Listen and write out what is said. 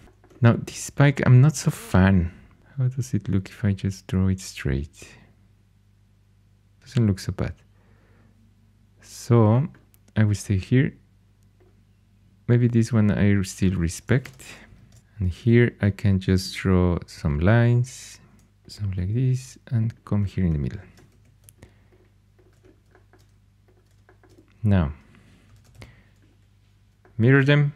Now this bike I'm not so fan. How does it look if I just draw it straight? Doesn't look so bad. So I will stay here. Maybe this one I still respect. And here I can just draw some lines, something like this, and come here in the middle. Now, mirror them.